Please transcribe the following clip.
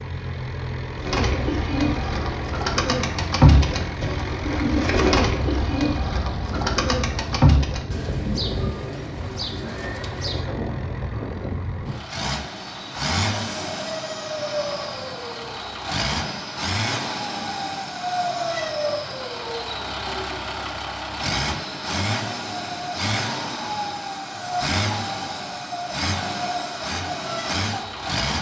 (no speech)